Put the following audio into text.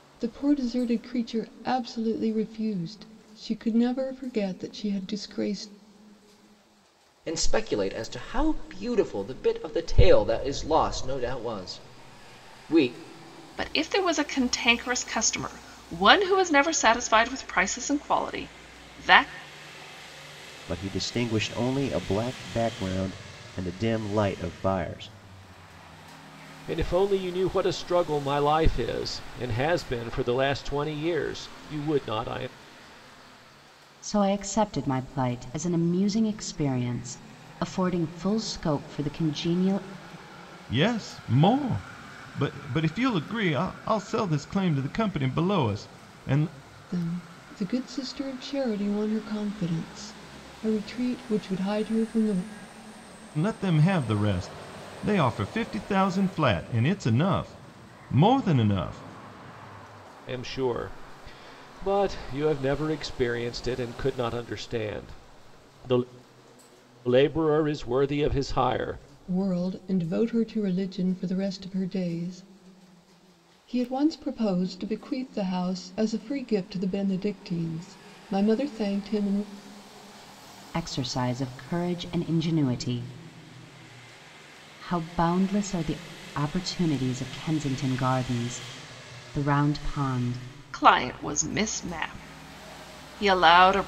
The poor deserted creature absolutely refused. She could never forget that she had disgraced and speculate as to how beautiful the bit of the tail that is lost no doubt was. But if there was a cantankerous customer, one who was never satisfied with prices and quality, But he distinguished only a black background and the dim light of fires. And if only you knew what a struggle my life is, and has been for the last 20 years, you would not, So I accepted my plight as an amusing experience, affording full scope for the congenial... Yes, more. But if you'll agree, I'll sell this claim to the company below us, and... Then the good Sister of Charity won her confidence. A retreat which would hide her from the... Let them have the rest. They offer 50,000 flat, and it's enough. More than enough. I am sure. But you have never experienced it and could not understand. The laborer is worthy of his hire. World and devote her to religion for the rest of her days. He had once proposed to bequeath the house as a free gift to the Benedictines. My mother thanked him and... Exercise of courage and ingenuity. How boundless are the opportunities of Kensington Gardens, the Round Pond. Client was Miss Mapp. He allowed a